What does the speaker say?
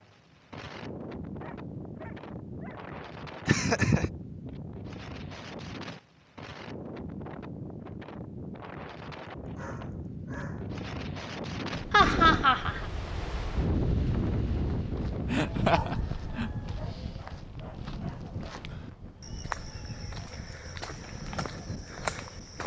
(no speech)